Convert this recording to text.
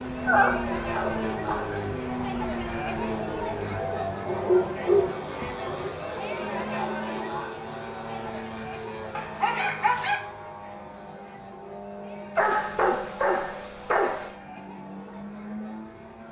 (no speech)